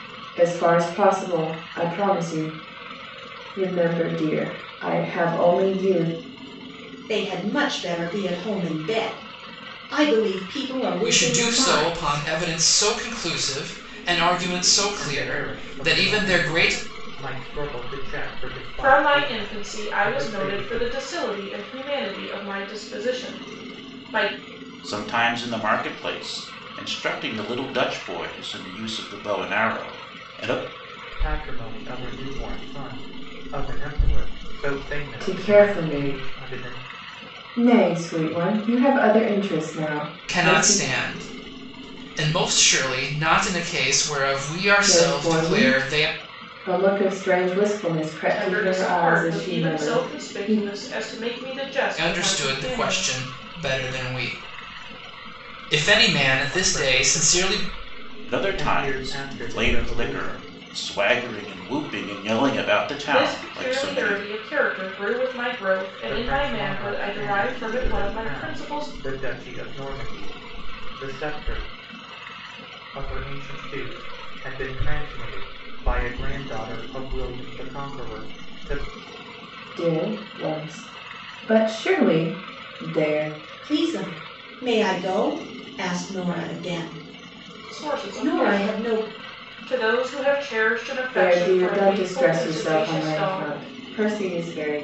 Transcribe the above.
As far as possible, I promise you. Remember, dear, I have only you. They had much better be at home in bed. I believe people are... We should do so upon evidence so conclusive and arguments so clear that even their great... From my infancy, I was noted for the docility and humanity of my disposition. Sometimes in the marketplace, instructing the little Dutch boys in the use of the bow and arrow, and patrimony of her newborn son, of an emperor, so famous. To care for me. Nay, sweet one, you have other interests now. Cannot stand. And most surely not in a case whereof we ourselves declare they... A look of strange wistfulness crept into her eyes as she murmured. So conspicuous as to make me the jest. Understood the question better than we. If any man at this day sincerely... At other times, inflamed with liquor, swaggering and whooping and yelling about the town like so many. This peculiarity of character grew with my growth, and in my manhood I derived from it one of my principles. The Duchy of Normandy, the scepter of her ancient duke, had been transmitted by a granddaughter of William the Conqueror to... Dear once. But surely, there. Please, may I go? Asked Nora again. Nora had no... To those who have cherished an affection for a don't distress yourself on my account. Percy is very